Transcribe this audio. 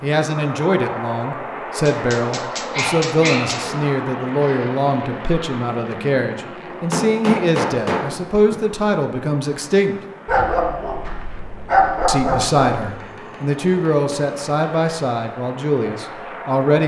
"He hasn't enjoyed it long," said Beryl, with so villainous a sneer that the lawyer longed to pitch him out of the carriage. "And seeing he is dead, I suppose the title becomes extinct." Seat beside her, and the two girls sat side by side while Julius, already